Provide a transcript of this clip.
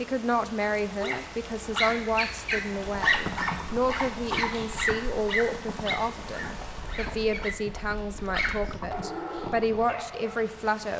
He could not marry her because his own wife stood in the way, nor could he even see or walk with her often, for fear busy tongues might talk of it. But he watched every flutter